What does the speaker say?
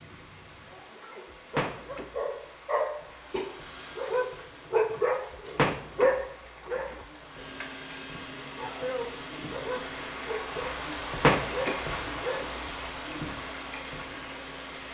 (no speech)